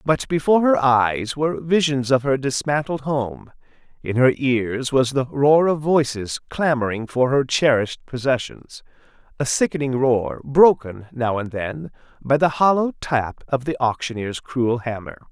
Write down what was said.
But before her eyes were visions of her dismantled home. In her ears was the roar of voices clamoring for her cherished possessions, a sickening roar broken now and then by the hollow tap of the auctioneer's cruel hammer.